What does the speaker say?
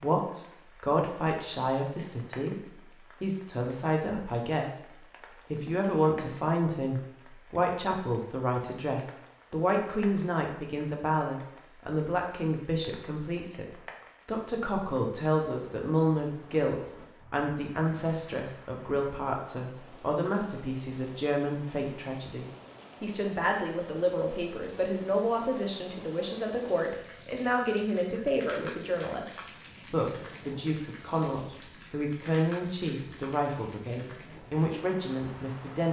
What? God fights shy of the city? He's t'other side up, I guess. If you ever want to find him, Whitechapel's the right address. The White Queen's Knight begins a ballad, and the Black King's Bishop completes it. Dr. Cockle tells us that Mullner's Guild and The Ancestress of Grillparzer are the masterpieces of German fate tragedy. He stood badly with the Liberal papers, but his noble opposition to the wishes of the court is now getting him into favour with the journalists. Look to the Duke of Connaught, who is Colonel-in-Chief of the Rifle Brigade, in which regiment Mr. Dennis